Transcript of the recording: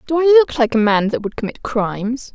Do I look like a man that would commit crimes?